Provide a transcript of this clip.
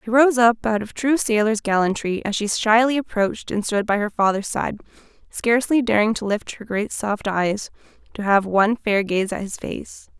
He rose up out of true sailor's gallantry as she shyly approached and stood by her father's side, scarcely daring to lift her great soft eyes to have one fair gaze at his face.